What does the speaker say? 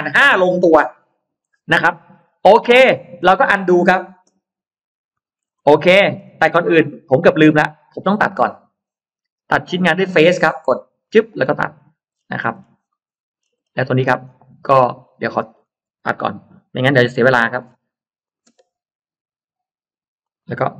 5ลงตัวนะครับโอเคเราก็อันดูครับโอเคแต่ก่อนอื่นผมเกือบลืมแล้วผมต้องตัดก่อนตัดชิ้นงานด้วยเฟซครับกดจึ๊บแล้วก็ตัดนะครับแล้วตัวนี้ครับก็เดี๋ยวขอตัดก่อนไม่งั้นเดี๋ยวจะเสียเวลาครับแล้วก็